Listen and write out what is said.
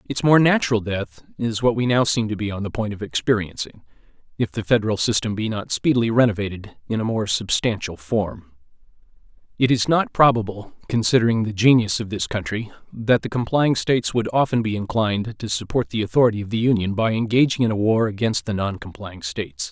Its more natural death is what we now seem to be on the point of experiencing, if the federal system be not speedily renovated in a more substantial form. It is not probable, considering the genius of this country, that the complying states would often be inclined to support the authority of the Union by engaging in a war against the non-complying states.